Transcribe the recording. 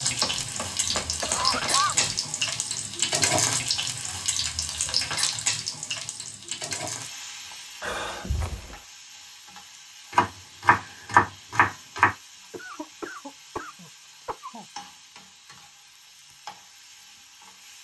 (no speech)